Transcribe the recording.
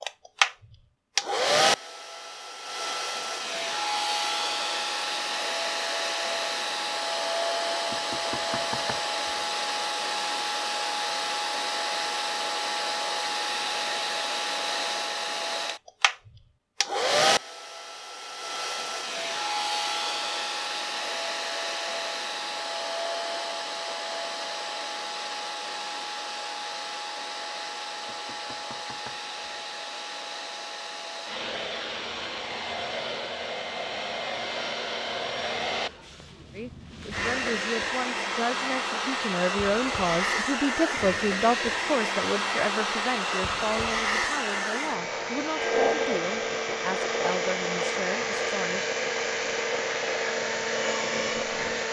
Which renders you at once judge and executioner of your own cause, it would be difficult to adopt a course that would forever prevent your falling under the power of the law. You would not try to do? Asked Albert in his turn, astonished.